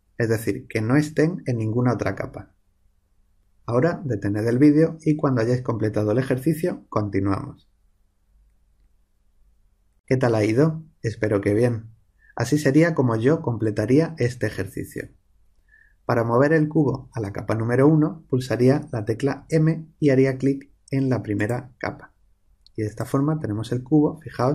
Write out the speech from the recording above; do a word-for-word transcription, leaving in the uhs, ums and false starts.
es decir, que no estén en ninguna otra capa. Ahora detened el vídeo y cuando hayáis completado el ejercicio, continuamos. ¿Qué tal ha ido? Espero que bien. Así sería como yo completaría este ejercicio. Para mover el cubo a la capa número uno, pulsaría la tecla M y haría clic en la primera capa. Y de esta forma tenemos el cubo, fijaos,